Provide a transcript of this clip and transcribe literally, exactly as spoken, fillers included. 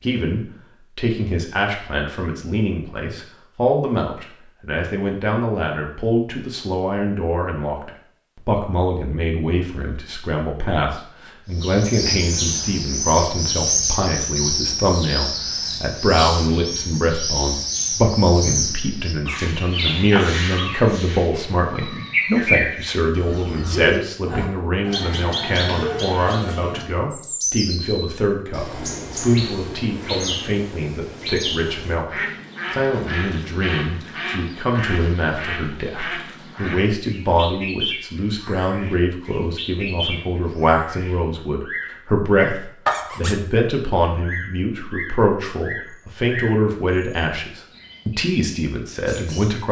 Keevan, taking his ash plant from its leaning place, hauled them out, and as they went down the ladder pulled to the slow iron door and locked it. Buck Mulligan made way for him to scramble past, and glancing at Haines and Stephen, crossed himself piously with his thumbnail at brow and lips and breastbone. Buck Mulligan peeped an instant under the mirror and then covered the bowl smartly. "No, thank you, sir," the old woman said, slipping the ring and the milk can on her forearm and about to go. Stephen filled a third cup. A spoonful of tea colored faintly the thick, rich milk. Silently, in a dream, she had come to him after her death, her wasted body with its loose brown grave clothes giving off an odor of wax and rosewood, her breath that had bent upon him, mute, reproachful, a faint odor of wetted ashes. "Tea," Stephen said, and went across